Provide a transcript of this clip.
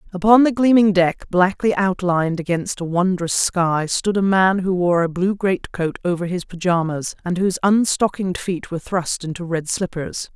Upon the gleaming deck, blackly outlined against a wondrous sky, stood a man who wore a blue greatcoat over his pyjamas, and whose unstockinged feet were thrust into red slippers.